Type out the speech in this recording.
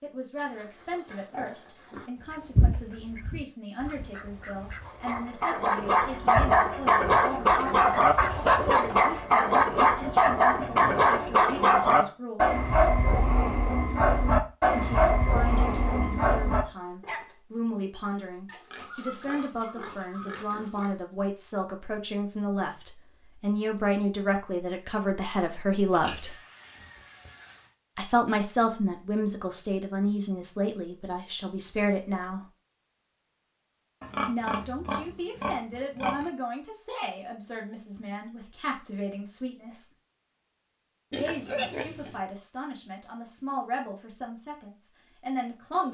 It was rather expensive at first, in consequence of the increase in the undertaker's bill and the necessity of taking in the clothes of all the property, to reduce the bill instrumental to his rule. And he reclined for some considerable time, gloomily pondering. He discerned above the ferns a drawn bonnet of white silk approaching from the left, and Eobright knew directly that it covered the head of her he loved. I felt myself in that whimsical state of uneasiness lately, but I shall be spared it now. Now don't you be offended at what I'm going to say, observed Mrs. Mann with captivating sweetness. Gazed with stupefied astonishment on the small rebel for some seconds, and then clung